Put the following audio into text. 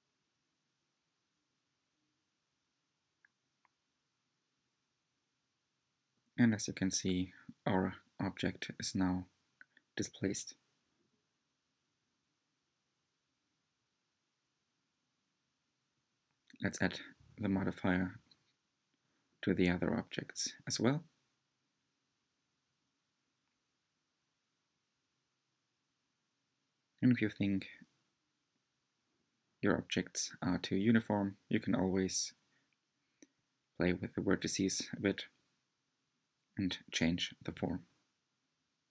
And as you can see, our object is now displaced. Let's add the modifier to the other objects as well. And if you think your objects are too uniform, you can always play with the vertices a bit and change the form.